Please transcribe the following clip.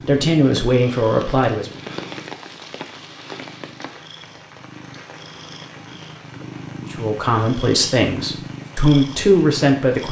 D'Artagnan was waiting for a reply to his... usual commonplace things, to whom 2 were sent by the